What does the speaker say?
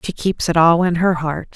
She keeps it all in her heart.